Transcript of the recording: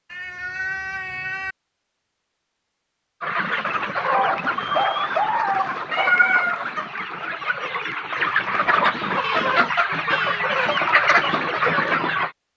(no speech)